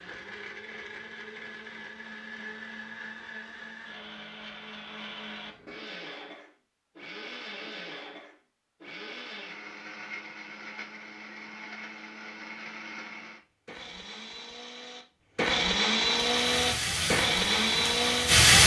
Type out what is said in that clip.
(no speech)